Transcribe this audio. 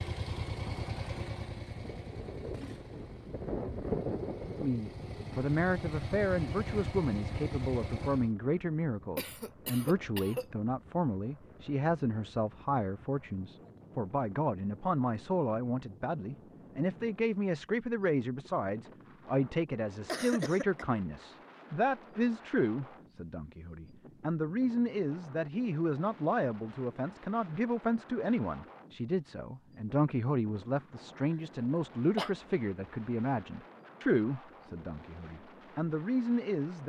For the merit of a fair and virtuous woman is capable of performing greater miracles, and virtually, though not formally, she has in herself higher fortunes. For by God, and upon my soul, I want it badly, and if they gave me a scrape of the razor besides, I'd take it as a still greater kindness. That is true, said Don Quixote, and the reason is that he who is not liable to offence cannot give offence to anyone. She did so, and Don Quixote was left the strangest and most ludicrous figure that could be imagined. True, said Don Quixote, and the reason is